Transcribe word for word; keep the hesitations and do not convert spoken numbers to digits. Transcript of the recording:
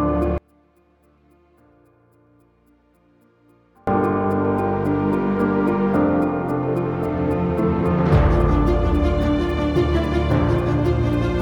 (no speech)